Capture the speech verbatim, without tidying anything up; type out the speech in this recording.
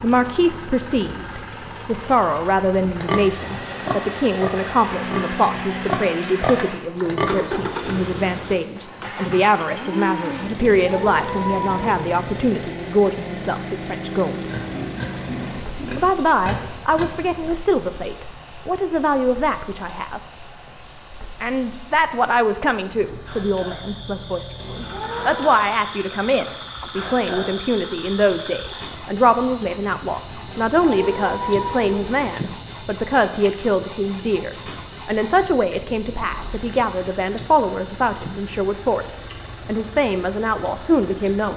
The Marquise perceived, with sorrow rather than indignation, that the king was an accomplice in the plot which betrayed the duplicity of Louis the Thirteenth in his advanced age, and the avarice of Mazarin at a period of life when he had not had the opportunity of gorging himself with French gold. By the by, I was forgetting the silver plate. What is the value of that which I have? And that's what I was coming to, said the old man, less boisterously. That's why I asked you to come in. He slain with impunity in those days, and Robin was made an outlaw, not only because he had slain his man, but because he had killed his deer. And in such a way it came to pass that he gathered a band of followers about him in Sherwood Forest, and his fame as an outlaw soon became known